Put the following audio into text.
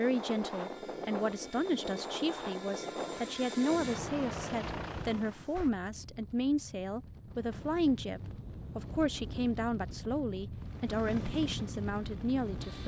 very gentle, and what astonished us chiefly was that she had no other sails set than her foremast and mainsail with a flying jib. Of course she came down but slowly, and our impatience amounted nearly to